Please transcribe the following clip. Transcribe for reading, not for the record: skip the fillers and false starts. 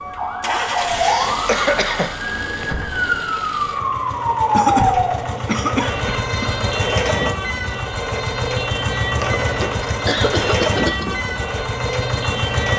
(no speech)